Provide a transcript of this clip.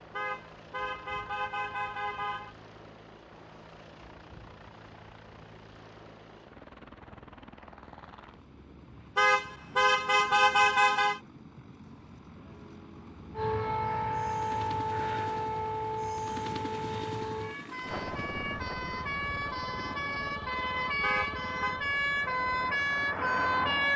(no speech)